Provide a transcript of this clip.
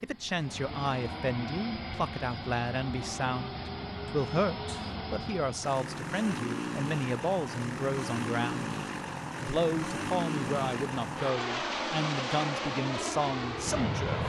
If it chance your eye offend you, pluck it out, lad, and be sound. 'Twill hurt, but here ourselves to friend you, and many a balsam grows on ground. Blow to call me where I would not go, and the guns begin the song, soldier,